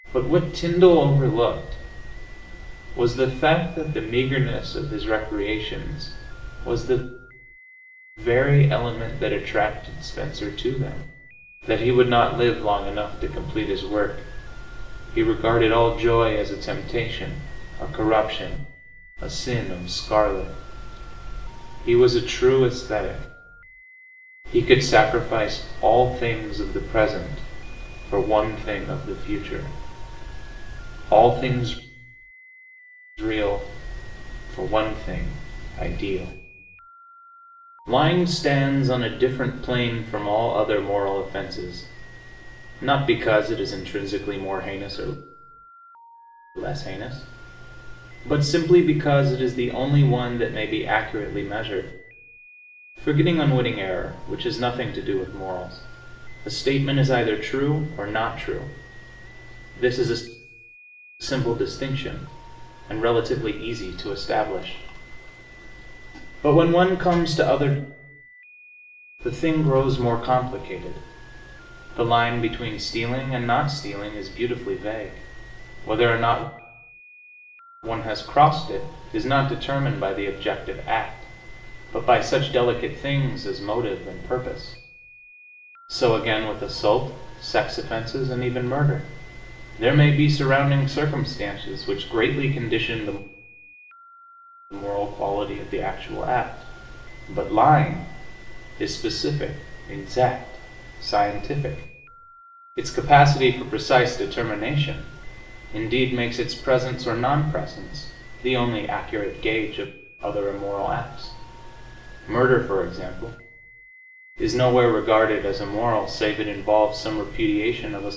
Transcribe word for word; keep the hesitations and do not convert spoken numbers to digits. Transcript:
But what Tyndall overlooked was the fact that the meagerness of his recreations was the very element that attracted Spencer to them. That he would not live long enough to complete his work. He regarded all joy as a temptation, a corruption, a sin of scarlet. He was a true ascetic. He could sacrifice all things of the present for one thing of the future. All things real for one thing ideal. Lying stands on a different plane from all other moral offenses, not because it is intrinsically more heinous or less heinous, but simply because it is the only one that may be accurately measured. Forgetting unwitting error, which has nothing to do with morals, a statement is either true or not true. This is a simple distinction, and relatively easy to establish. But when one comes to other, the thing grows more complicated. The line between stealing and not stealing is beautifully vague. Whether or not one has crossed it is not determined by the objective act, but by such delicate things as motive and purpose. So again with assault, sex offenses, and even murder. There may be surrounding circumstances which greatly condition the moral quality of the actual act. But lying is specific, exact, scientific. Its capacity for precise determination indeed makes its presence or non-presence the only accurate gauge of other immoral acts. Murder, for example, is nowhere regarded as immoral save it involves some repudiation of a